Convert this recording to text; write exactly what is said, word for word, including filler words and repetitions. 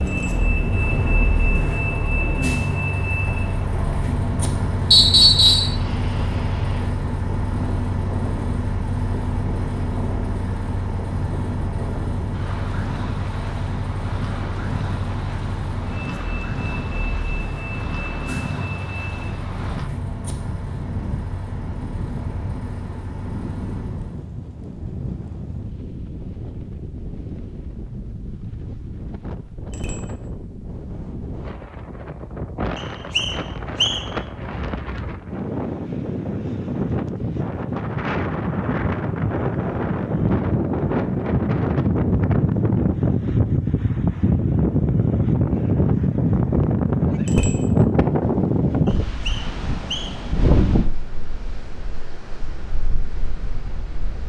(no speech)